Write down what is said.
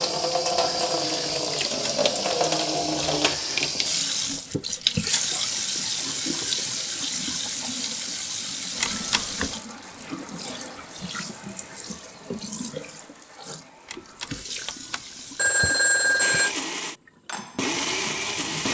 (no speech)